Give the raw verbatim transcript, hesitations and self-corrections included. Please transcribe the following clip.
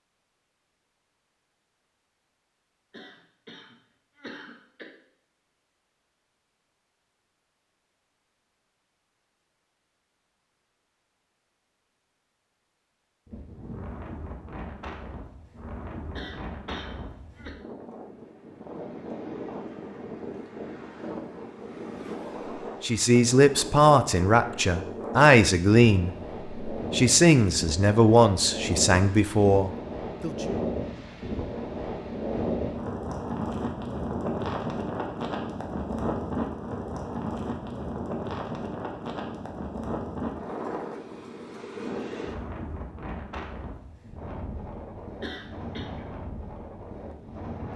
She sees lips part in rapture, eyes agleam. She sings as never once she sang before.